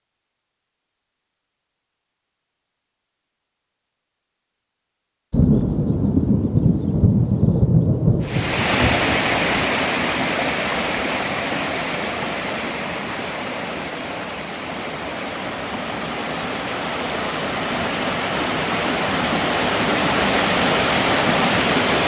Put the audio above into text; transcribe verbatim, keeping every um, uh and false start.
(no speech)